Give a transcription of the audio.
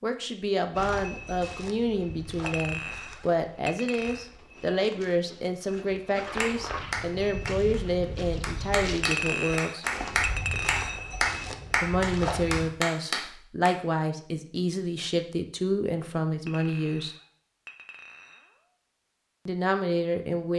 Work should be a bond of communion between them, but as it is, the laborers in some great factories and their employers live in entirely different worlds. The money material thus, likewise, is easily shifted to and from its money use. Denominator in which